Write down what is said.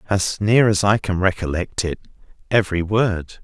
as near as I can recollect it, every word.